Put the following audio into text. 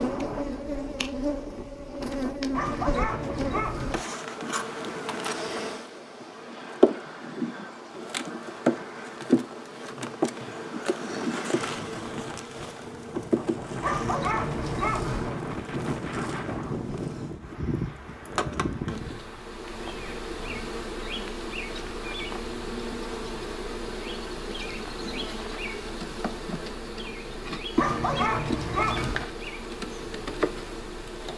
(no speech)